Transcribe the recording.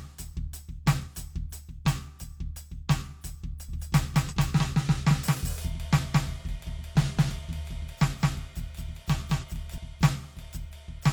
(no speech)